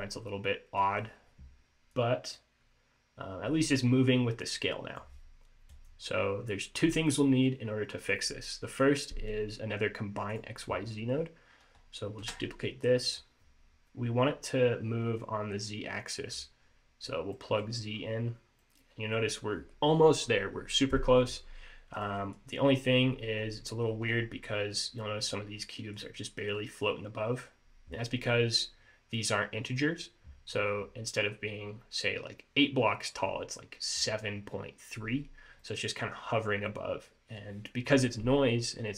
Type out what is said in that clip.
It's a little bit odd, but at least it's moving with the scale now. So there's two things we'll need in order to fix this. The first is another combine XYZ node. So we'll just duplicate this. We want it to move on the Z axis. So we'll plug Z in. You notice we're almost there. We're super close. The only thing is it's a little weird because you'll notice some of these cubes are just barely floating above. And that's because these aren't integers. So instead of being, say, like 8 blocks tall, it's like 7.3. So it's just kind of hovering above. And because it's noise and it's